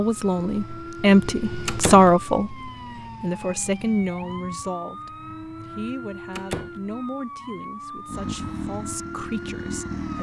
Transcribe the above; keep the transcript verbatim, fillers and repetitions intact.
I was lonely, empty, sorrowful, and the forsaken gnome resolved he would have no more dealings with such false creatures